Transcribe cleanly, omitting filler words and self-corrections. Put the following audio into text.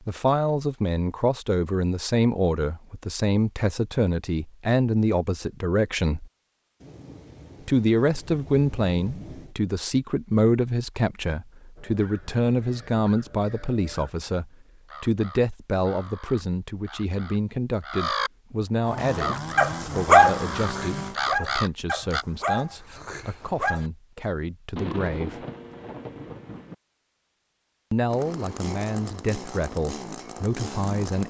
The files of men crossed over in the same order, with the same taciturnity, and in the opposite direction. To the arrest of Gwynplaine, to the secret mode of his capture, to the return of his garments by the police officer, to the death bell of the prison to which he had been conducted, was now added, or rather adjusted, for Pincher's circumstance, a coffin carried to the grave. Knell, like a man's death rattle, notifies an